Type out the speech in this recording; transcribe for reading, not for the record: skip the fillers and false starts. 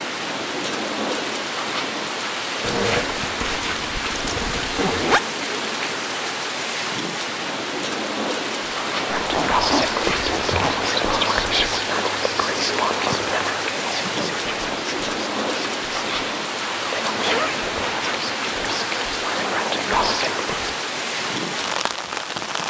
(no speech)